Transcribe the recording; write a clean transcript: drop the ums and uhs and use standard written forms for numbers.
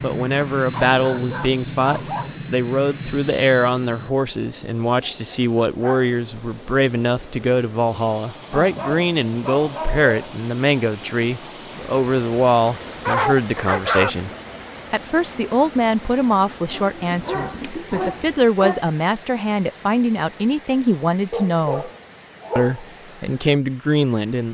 But whenever a battle was being fought, they rode through the air on their horses and watched to see what warriors were brave enough to go to Valhalla. Bright green and gold parrot in the mango tree over the wall and heard the conversation. At first the old man put him off with short answers, but the fiddler was a master hand at finding out anything he wanted to know. And came to Greenland and